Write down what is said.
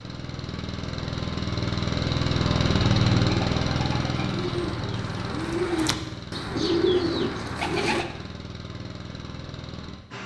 (no speech)